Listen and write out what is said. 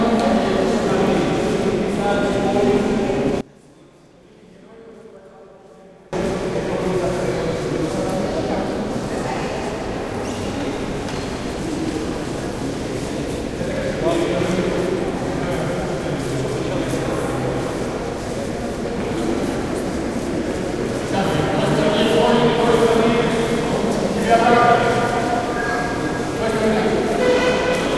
(no speech)